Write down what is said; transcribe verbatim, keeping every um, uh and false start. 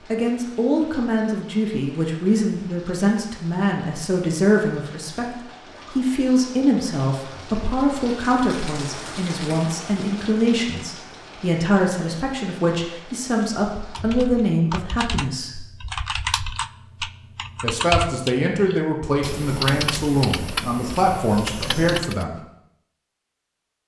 Against all commands of duty which reason represents to man as so deserving of respect, he feels in himself a powerful counterpoint in his wants and inclinations, the entire satisfaction of which he sums up under the name of happiness. As fast as they entered, they were placed in the grand saloon, on the platforms prepared for them.